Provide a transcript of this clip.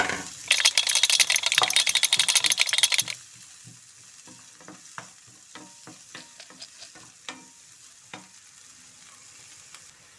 (no speech)